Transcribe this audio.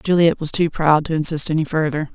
Juliet was too proud to insist any further.